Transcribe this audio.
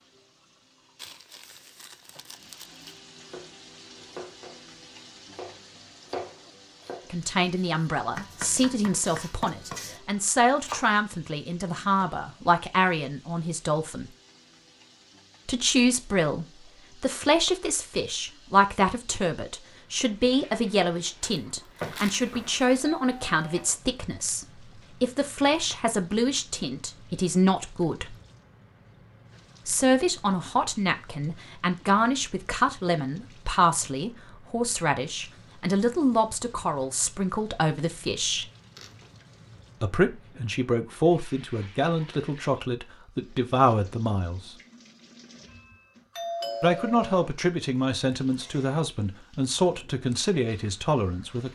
Contained in the umbrella, seated himself upon it, and sailed triumphantly into the harbour like Arion on his dolphin. To choose brill, the flesh of this fish, like that of turbot, should be of a yellowish tint, and should be chosen on account of its thickness. If the flesh has a bluish tint, it is not good. Serve it on a hot napkin and garnish with cut lemon, parsley, horseradish, and a little lobster coral sprinkled over the fish. A prick, and she broke forth into a gallant little trotlet that devoured the miles. But I could not help attributing my sentiments to the husband, and sought to conciliate his tolerance with a